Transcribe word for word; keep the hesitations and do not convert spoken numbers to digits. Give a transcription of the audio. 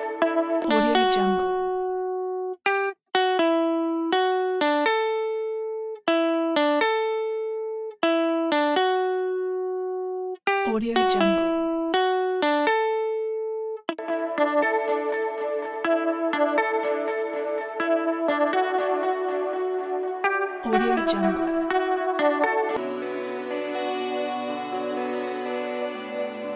Audio Jungle. Audio Jungle. Audio Jungle.